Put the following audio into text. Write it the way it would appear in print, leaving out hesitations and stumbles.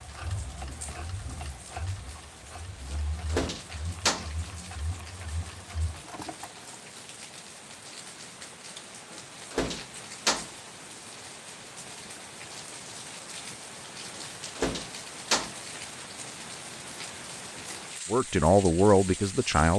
Worked in all the world because the child